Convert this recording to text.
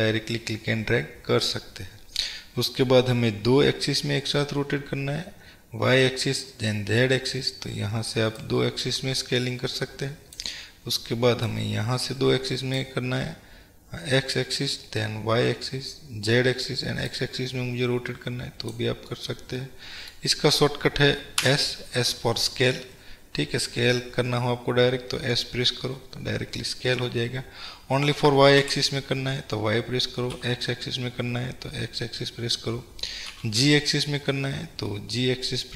Directly click and drag कर सकते हैं। उसके बाद हमें 2 एक्सिस में एक साथ रोटेट करना है, y axis then z axis. तो यहाँ से आप 2 एक्सिस में स्केलिंग कर सकते हैं। उसके बाद हमें यहाँ से 2 एक्सिस में करना है, x axis then y axis, z axis and x axis में मुझे रोटेट करना है, तो भी आप कर सकते हैं। इसका शॉर्टकट है S फॉर स्केल। ठीक है, स्केल करना हो आपको डायरेक्ट तो S प्रेस करो तो डायरेक्टली स्केल हो जाएगा। ओनली फॉर y एक्सिस में करना है तो y प्रेस करो, x एक्सिस में करना है तो x एक्सिस प्रेस करो, g एक्सिस में करना है तो g एक्सिस